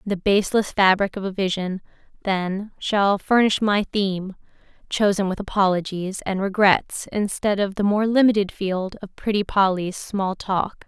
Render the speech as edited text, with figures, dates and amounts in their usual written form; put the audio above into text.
the baseless fabric of a vision, then, shall furnish my theme, chosen with apologies and regrets instead of the more limited field of pretty Polly's small talk.